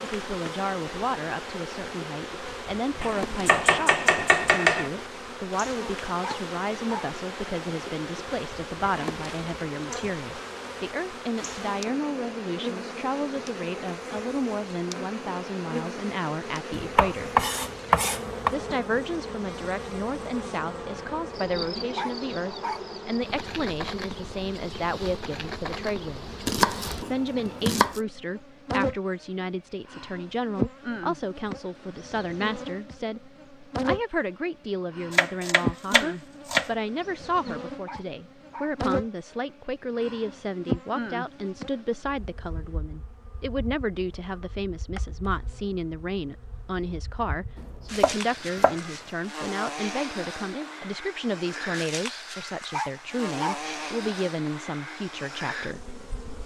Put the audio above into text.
Fill a jar with water up to a certain height, and then pour a pint of shock into it. The water will be caused to rise in the vessel because it has been displaced at the bottom by the heavier material. The Earth, in its diurnal revolutions, travels at the rate of a little more than 1,000 miles an hour at the equator. This divergence from a direct north and south is caused by the rotation of the Earth, and the explanation is the same as that we have given for the trade winds. Benjamin H. Brewster, afterwards United States Attorney General, also counsel for the Southern Master, said, "I have heard a great deal of your mother-in-law, Hopper, but I never saw her before today." Whereupon the slight Quaker lady of 70 walked out and stood beside the colored woman. It would never do to have the famous Mrs. Mott seen in the rain on his car, so the conductor, in his turn, went out and begged her to come in. A description of these tornadoes, for such is their true name, will be given in some future chapter.